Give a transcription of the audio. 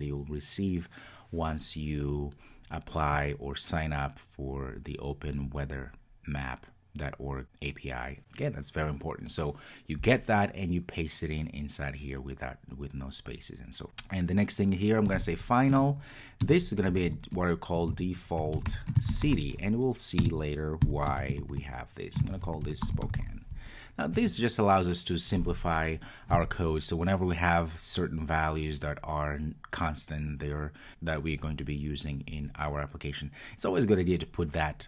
you'll receive once you apply or sign up for the openweathermap.org API. Again, that's very important. So you get that and you paste it inside here with no spaces and so. And the next thing here, I'm going to say final. This is going to be what I call default city, and we'll see later why we have this. I'm going to call this Spokane. Now this just allows us to simplify our code. So whenever we have certain values that are constant there that we're going to be using in our application, it's always a good idea to put that